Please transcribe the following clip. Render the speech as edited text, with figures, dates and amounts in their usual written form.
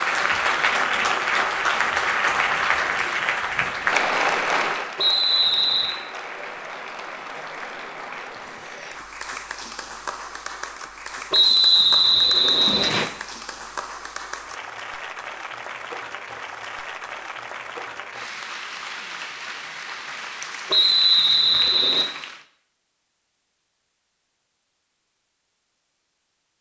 (no speech)